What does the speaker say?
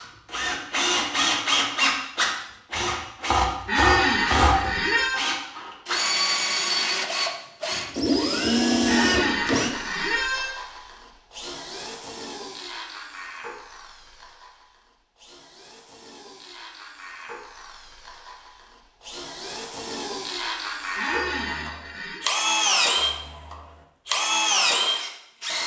(no speech)